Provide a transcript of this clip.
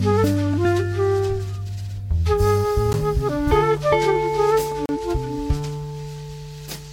(no speech)